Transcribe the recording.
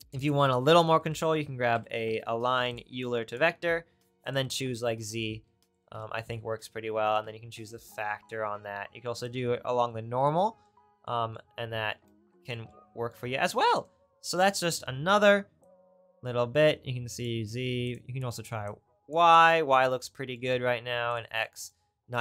If you want a little more control, you can grab a align Euler to vector and then choose like Z. I think works pretty well. And then you can choose the factor on that. You can also do it along the normal, and that can work for you as well. So that's just another little bit. You can see Z. You can also try Y. Y looks pretty good right now, and X